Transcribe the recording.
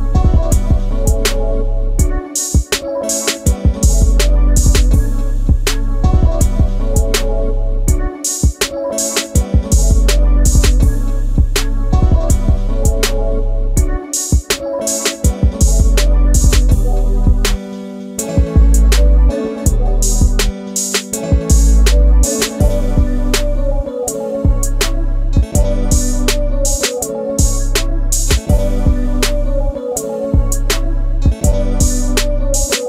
(no speech)